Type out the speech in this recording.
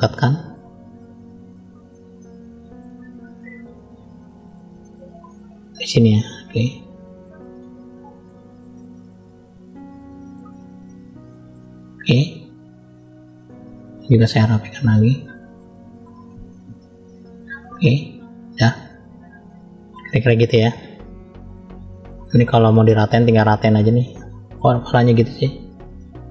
Dekat kan? Di sini ya, oke. Oke. Juga saya rapikan lagi. Oke, ya. Kira-kira gitu ya. Ini kalau mau diratain tinggal ratain aja nih. Oh, kepalanya gitu sih.